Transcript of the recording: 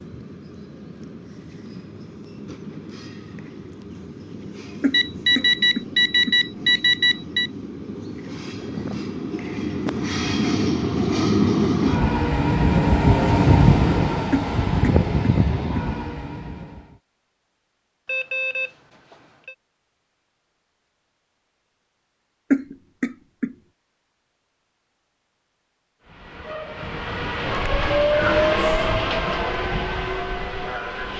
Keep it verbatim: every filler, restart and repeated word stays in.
(no speech)